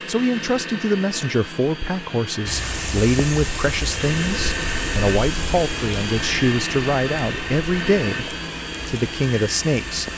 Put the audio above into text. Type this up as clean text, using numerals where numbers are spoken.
So he entrusted to the messenger 4 pack horses laden with precious things, and a white palfrey on which she was to ride out every day to the king of the snakes,